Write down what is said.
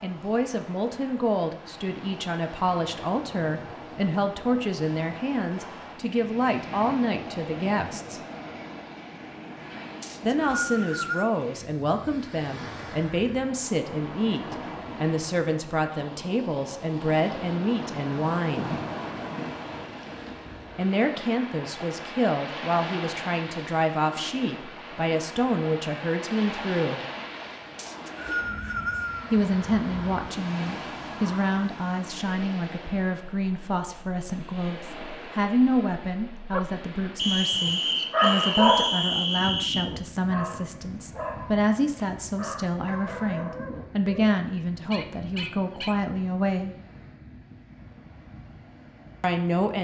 and boys of molten gold stood each on a polished altar and held torches in their hands to give light all night to the guests. Then Alcinous rose and welcomed them and bade them sit and eat, and the servants brought them tables and bread and meat and wine. And there Canthus was killed while he was trying to drive off sheep by a stone which a herdsman threw. He was intently watching me, his round eyes shining like a pair of green phosphorescent globes. Having no weapon, I was at the brute's mercy, and was about to utter a loud shout to summon assistance. But as he sat so still, I refrained, and began even to hope that he would go quietly away. I know